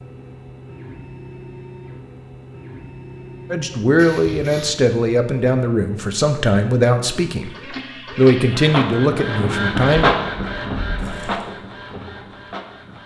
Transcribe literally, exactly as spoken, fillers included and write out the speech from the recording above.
Trudged wearily and unsteadily up and down the room for some time without speaking, though he continued to look at me from time